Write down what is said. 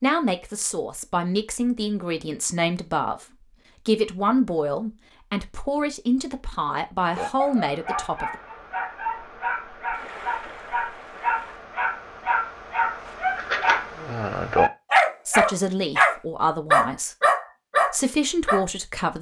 Now make the sauce by mixing the ingredients named above. Give it one boil and pour it into the pie by a hole made at the top of it. Such as a leaf or otherwise. Sufficient water to cover